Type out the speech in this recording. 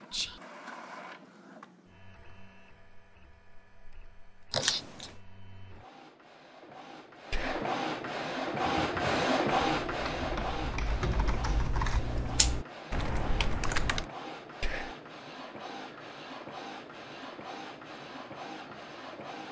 (no speech)